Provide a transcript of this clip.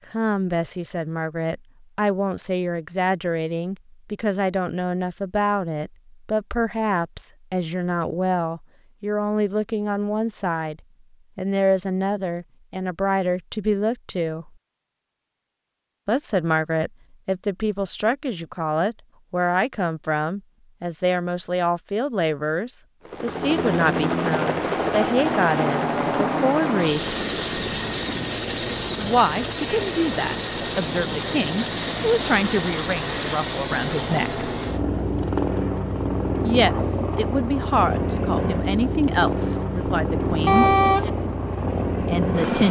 "Come, Bessy," said Margaret, "I won't say you're exaggerating, because I don't know enough about it, but perhaps, as you're not well, you're only looking on one side, and there is another and a brighter to be looked to." "But," said Margaret, "if the people struck, as you call it, where I come from, as they are mostly all field labourers, the seed would not be sown, the hay got in, the corn reaped." "Why, he couldn't do that," observed the king, who was trying to rearrange the ruffle around his neck. "Yes, it would be hard to call him anything else," replied the queen. And the tin